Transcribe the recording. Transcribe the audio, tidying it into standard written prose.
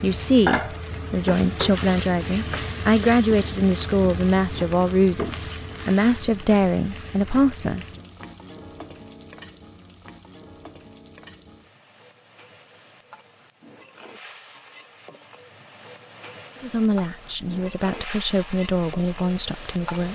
"You see," rejoined Chauvelin dryly, "I graduated in the school of a master of all ruses, a master of daring, and a postmaster." He was on the latch, and he was about to push open the door when Yvonne stopped him with a word.